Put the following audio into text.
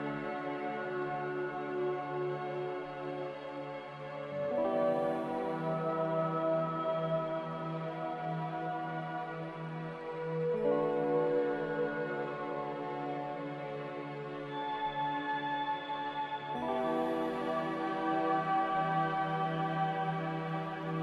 (no speech)